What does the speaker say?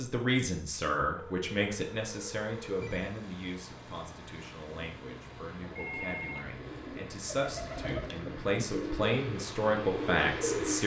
is the reason, sir, which makes it necessary to abandon the use of constitutional language for a new vocabulary, and to substitute, in the place of plain historical facts and